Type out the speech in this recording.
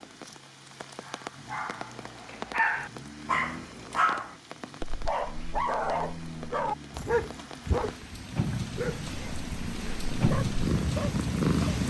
(no speech)